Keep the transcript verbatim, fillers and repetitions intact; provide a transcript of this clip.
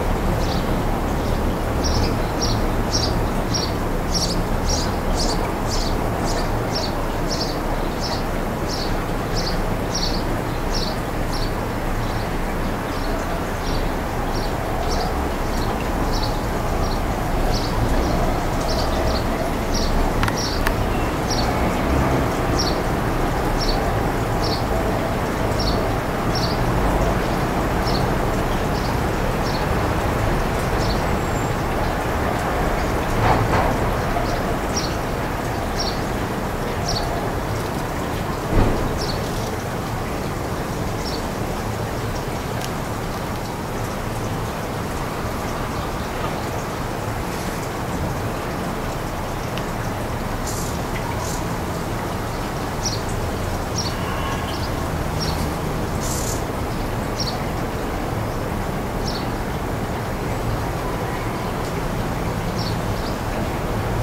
(no speech)